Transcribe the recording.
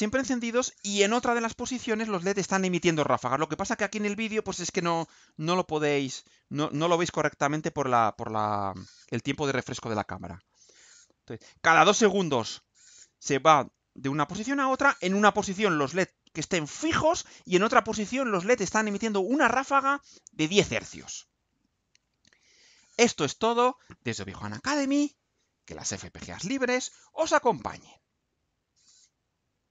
siempre encendidos, y en otra de las posiciones los LED están emitiendo ráfagas. Lo que pasa que aquí en el vídeo pues es que no lo podéis, no lo veis correctamente por el tiempo de refresco de la cámara. Entonces, cada 2 segundos se va de una posición a otra. En una posición los LED que estén fijos y en otra posición los LED están emitiendo una ráfaga de 10 Hz. Esto es todo desde Obi-Wan Academy. Que las FPGAs libres os acompañen.